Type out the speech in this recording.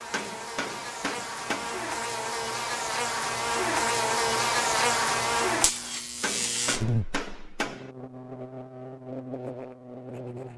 (no speech)